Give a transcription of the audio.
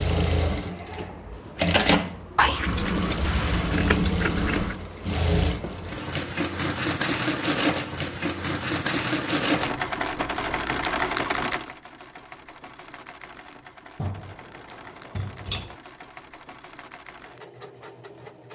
(no speech)